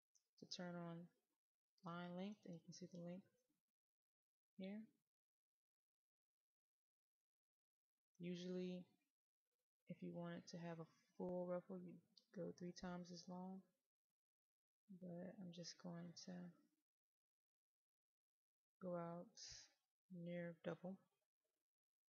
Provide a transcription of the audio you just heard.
to turn on line length, and you can see the length here. Usually if you wanted to have a full ruffle, you go 3 times as long, but I'm just going to go out near double.